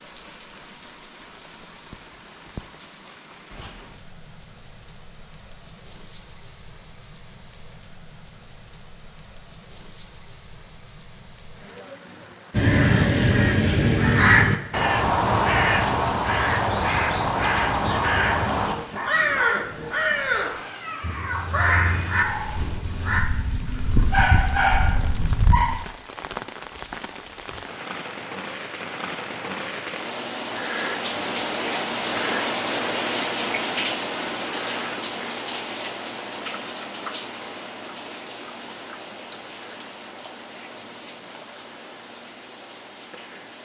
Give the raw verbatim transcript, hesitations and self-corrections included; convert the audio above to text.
(no speech)